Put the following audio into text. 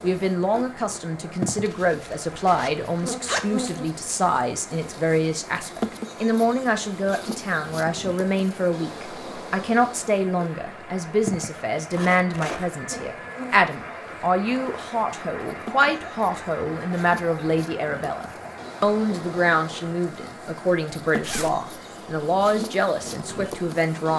We have been long accustomed to consider growth as applied almost exclusively to size in its various aspects. In the morning I shall go up to town, where I shall remain for a week. I cannot stay longer, as business affairs demand my presence here. Adam, are you heart-whole, quite heart-whole in the matter of Lady Arabella? Owned the ground she moved in, according to British law, and the law is jealous and swift to avenge wrong.